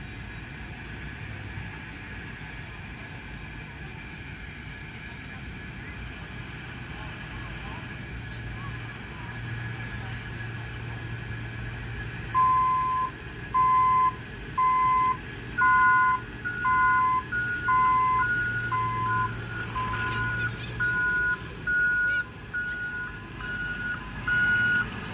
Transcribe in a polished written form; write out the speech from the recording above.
(no speech)